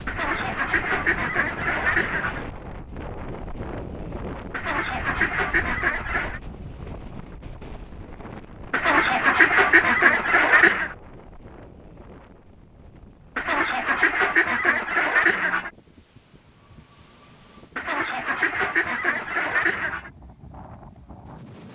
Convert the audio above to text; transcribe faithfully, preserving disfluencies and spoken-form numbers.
(no speech)